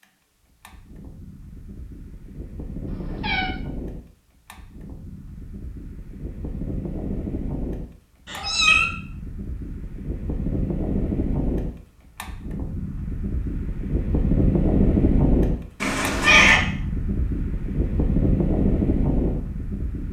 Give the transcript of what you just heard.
(no speech)